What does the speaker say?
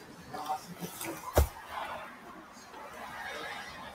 (no speech)